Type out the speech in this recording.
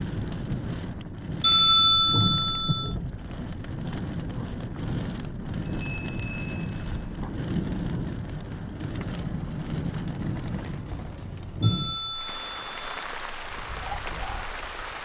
(no speech)